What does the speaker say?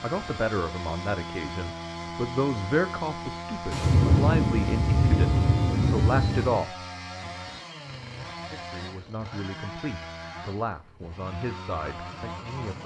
I got the better of him on that occasion, but those Verkov was stupid, lively, and impudent, so laughed it off. Victory was not really complete. The laugh was on his side, like any of